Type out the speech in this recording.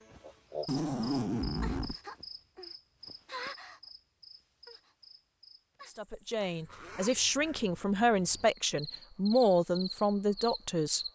Up at Jane, as if shrinking from her inspection more than from the doctor's.